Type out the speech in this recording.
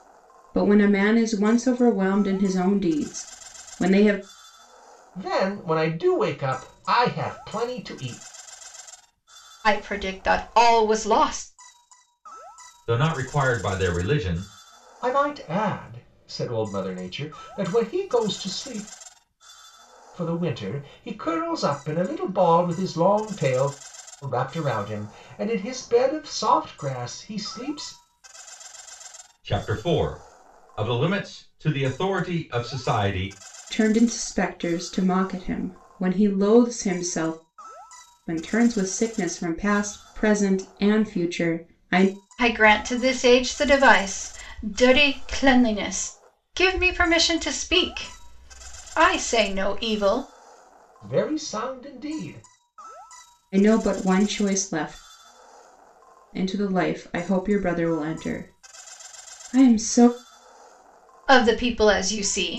But when a man is once overwhelmed in his own deeds, Then, when I do wake up, I have plenty to eat. I predict that all was lost. Though not required by their religion. I might add, said Old Mother Nature, that when he goes to sleep for the winter, he curls up in a little ball with his long tail wrapped around him, and in his bed of soft grass he sleeps. Chapter 4. Of the limits to the authority of society. Turned into spectres to mock at him, when he loathes himself, when turns with sickness from past, present, and future. I grant to this age the device, dirty cleanliness. Give me permission to speak. I say no evil. Very sound indeed. I know but one choice left. Into the life I hope your brother will enter. I am so of the people as you see.